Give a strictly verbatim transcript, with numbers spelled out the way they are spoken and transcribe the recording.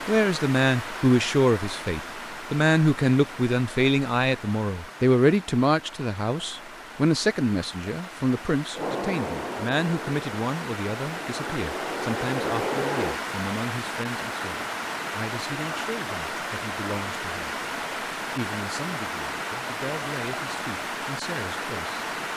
Where is the man who is sure of his fate, the man who can look with unfailing eye at the morrow? They were ready to march to the house, when a second messenger from the prince detained them. The man who committed one or the other disappeared, sometimes after a year, from among his friends and servants. Why does he not show them that he belongs to him? Even in some degree, the dog lay at his feet in Sarah's place.